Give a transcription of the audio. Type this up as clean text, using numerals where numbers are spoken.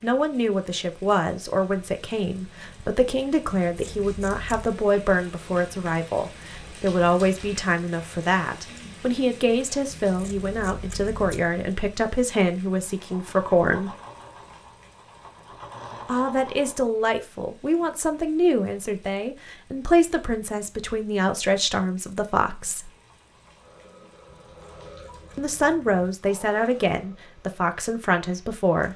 No one knew what the ship was or whence it came, but the king declared that he would not have the boy burned before its arrival. There would always be time enough for that. When he had gazed his fill, he went out into the courtyard and picked up his hen who was seeking for corn. "Ah, that is delightful. We want something new," answered they, and placed the princess between the outstretched arms of the fox. When the sun rose, they set out again, the fox in front as before.